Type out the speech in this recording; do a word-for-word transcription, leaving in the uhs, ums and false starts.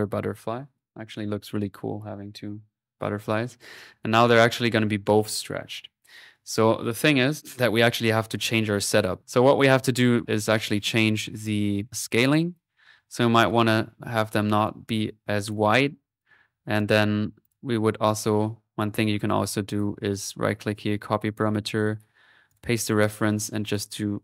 butterfly. Actually looks really cool having two butterflies. And now they're actually going to be both stretched. So the thing is that we actually have to change our setup. So what we have to do is actually change the scaling. So we might want to have them not be as wide. And then we would also, one thing you can also do is right click here, copy parameter, paste the reference, and just do